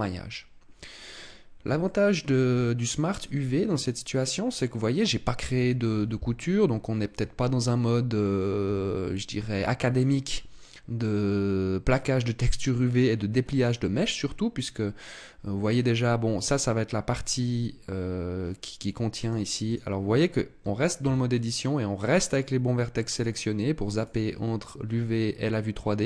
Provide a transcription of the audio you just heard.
maillage. L'avantage du Smart UV dans cette situation, c'est que vous voyez, j'ai pas créé de couture, donc on n'est peut-être pas dans un mode, je dirais, académique de plaquage de texture UV et de dépliage de mèche surtout, puisque vous voyez déjà, bon, ça va être la partie qui contient ici. Alors vous voyez qu'on reste dans le mode édition et on reste avec les bons vertex sélectionnés pour zapper entre l'UV et la vue 3D.